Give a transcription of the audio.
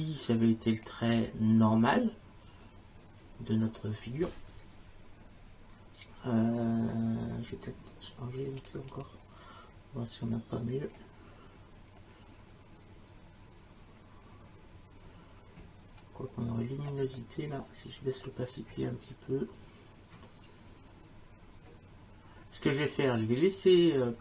ça avait été le trait normal de notre figure. Je vais peut-être changer les clés encore. On va voir si on n'a pas mieux. Je crois qu'on aurait luminosité là, si je baisse l'opacité un petit peu. Ce que je vais faire, je vais laisser